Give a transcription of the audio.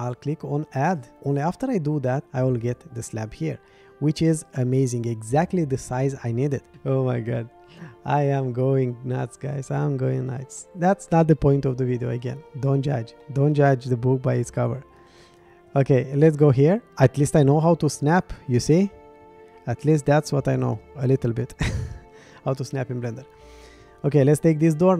I'll click on add. Only after I do that, I will get the slab here, which is amazing. Exactly the size I needed. Oh my God. I am going nuts, guys. I'm going nuts. That's not the point of the video. Again, don't judge the book by its cover. Okay, let's go here. At least I know how to snap, you see? At least that's what I know a little bit. How to snap in Blender. Okay, let's take this door.